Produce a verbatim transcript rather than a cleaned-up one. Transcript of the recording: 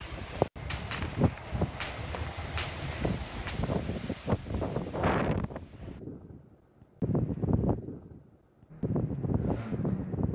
(no speech)